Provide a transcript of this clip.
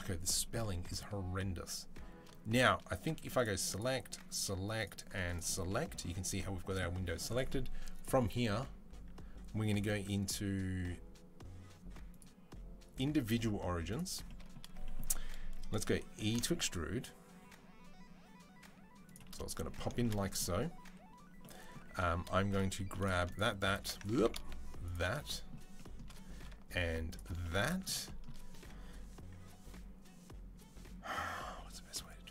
Okay, the spelling is horrendous. Now, I think if I go select, select, and select, you can see how we've got our window selected. From here, we're going to go into individual origins. Let's go E to extrude. So it's going to pop in like so. I'm going to grab that, and that. What's the best way to do